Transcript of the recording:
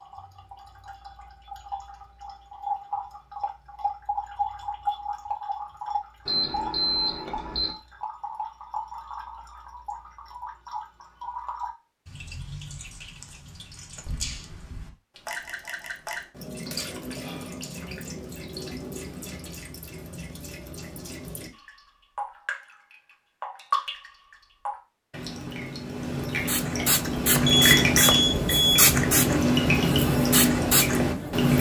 (no speech)